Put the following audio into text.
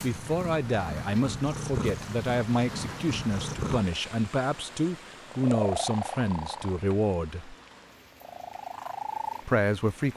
Before I die, I must not forget that I have my executioners to punish, and perhaps too, who knows, some friends to reward. Prayers were frequent.